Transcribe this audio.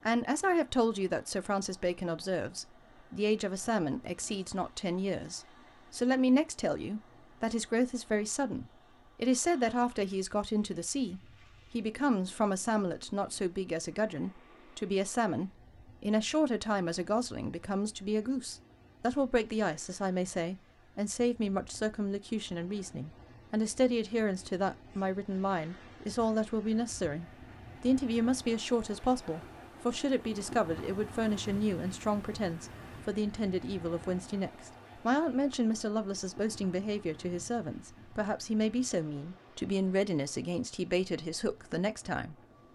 And as I have told you that Sir Francis Bacon observes, the age of a salmon exceeds not 10 years. So let me next tell you that his growth is very sudden. It is said that after he is got into the sea, he becomes from a salmonlet not so big as a gudgeon to be a salmon, in as short a time as a gosling becomes to be a goose. That will break the ice, as I may say, and save me much circumlocution and reasoning, and a steady adherence to that my written line is all that will be necessary. The interview must be as short as possible, for should it be discovered it would furnish a new and strong pretence for the intended evil of Wednesday next. My aunt mentioned Mr. Lovelace's boasting behaviour to his servants. Perhaps he may be so mean to be in readiness against he baited his hook the next time.